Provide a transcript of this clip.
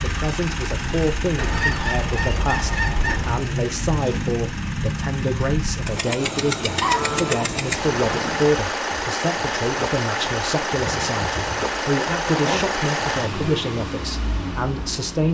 The present is a poor thing compared with the past, and they sighed for the tender grace of a day that is yet to get Mr. Robert Corder, the secretary of the National Secular Society, who acted as shopman at their publishing office, and sustained